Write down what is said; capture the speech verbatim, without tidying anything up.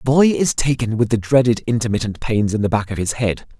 Boy is taken with the dreaded intermittent pains in the back of his head.